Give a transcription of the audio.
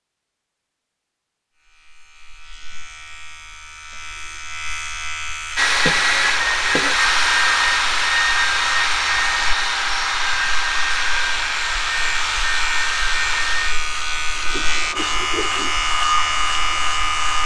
(no speech)